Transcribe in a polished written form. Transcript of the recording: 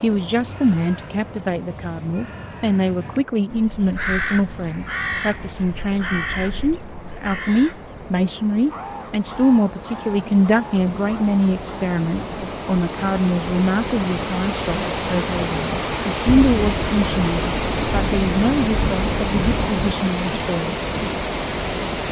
He was just the man to captivate the cardinal, and they were quickly intimate personal friends, practicing transmutation, alchemy, masonry, and still more particularly conducting a great many experiments on the cardinal's remarkably fine stock of tokay wine. The swindle was consummated, but there was no whisper of the disposition of the spoils.